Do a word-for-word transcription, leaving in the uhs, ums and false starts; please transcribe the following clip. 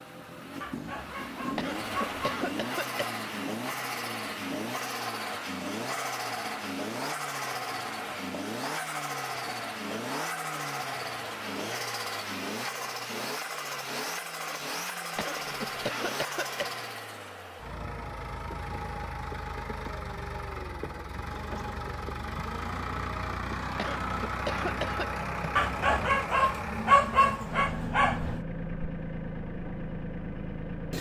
(no speech)